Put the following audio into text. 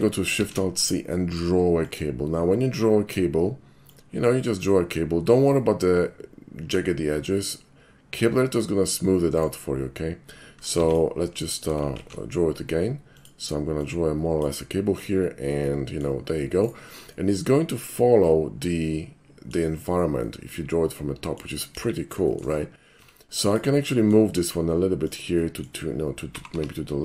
go to Shift-Alt-C and draw a cable. Now, when you draw a cable, you just draw a cable. Don't worry about the jaggedy edges. Cable editor is going to smooth it out for you, okay? So let's just draw it again. So I'm going to draw more or less a cable here, and there you go. And it's going to follow the environment if you draw it from the top, which is pretty cool, right? So I can actually move this one a little bit here to maybe to the